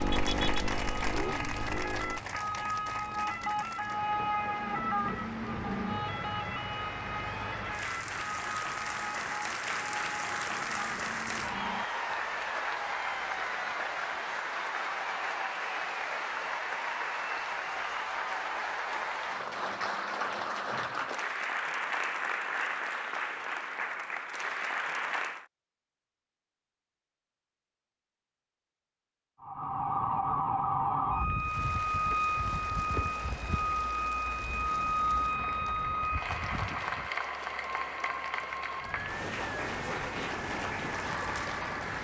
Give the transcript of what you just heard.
(no speech)